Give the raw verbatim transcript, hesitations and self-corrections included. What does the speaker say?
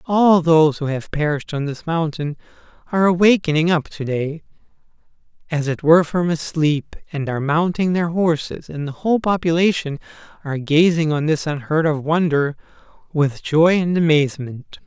All those who have perished on this mountain are awakening up today, as it were from a sleep, and are mounting their horses, and the whole population are gazing on this unheard of wonder with joy and amazement.